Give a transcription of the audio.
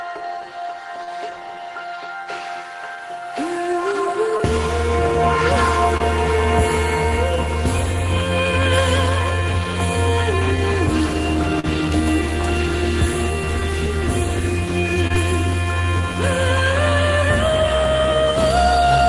(no speech)